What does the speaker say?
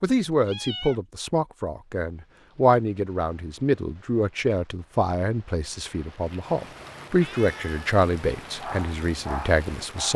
With these words he pulled up the smock-frock, and, winding it around his middle, drew a chair to the fire and placed his feet upon the hob. Brief direction in Charley Bates, and his recent antagonist was